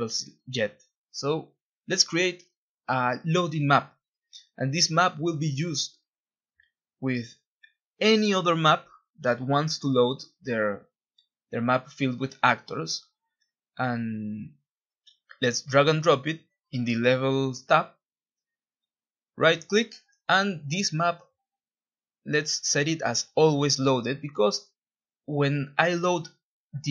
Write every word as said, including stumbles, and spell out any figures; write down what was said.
yet. So let's create a loading map, and this map will be used with any other map that wants to load their their map filled with actors. And let's drag and drop it in the levels tab, right click, and this map, let's set it as always loaded, because when I load